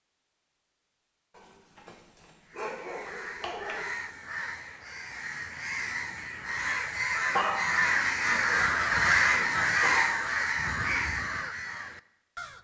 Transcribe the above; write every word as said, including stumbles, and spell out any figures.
(no speech)